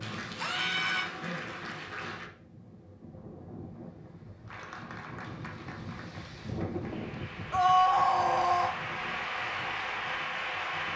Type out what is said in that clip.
(no speech)